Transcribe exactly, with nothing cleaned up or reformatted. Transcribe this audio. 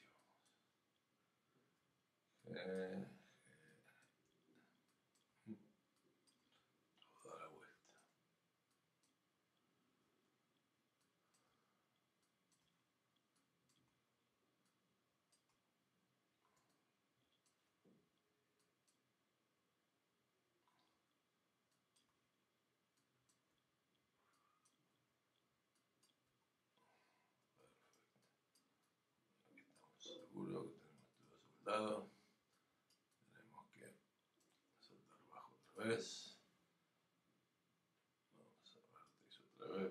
Eh, eh, toda la vuelta. Seguro que tenemos todo soldado. Tenemos que soltar bajo otra vez. Vamos a partir otra vez.